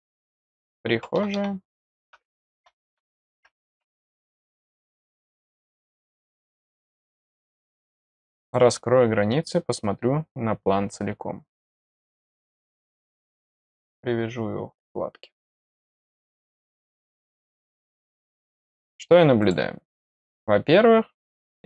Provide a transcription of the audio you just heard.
Прихожая. Раскрою границы, посмотрю на план целиком. Привяжу его к вкладке. Что я наблюдаю? Во-первых,